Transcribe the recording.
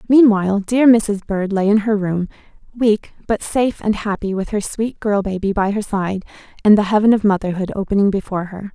Meanwhile, dear Mrs. Bird lay in her room, weak, but safe and happy with her sweet girl baby by her side and the heaven of motherhood opening before her.